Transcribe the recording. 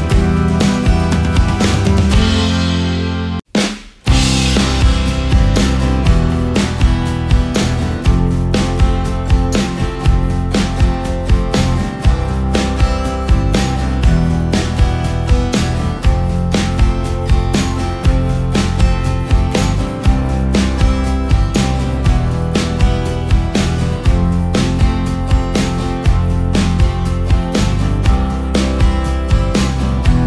(no speech)